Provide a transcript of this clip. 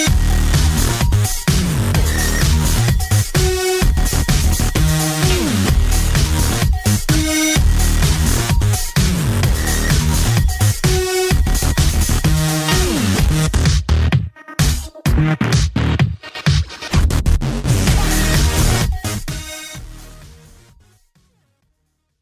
(no speech)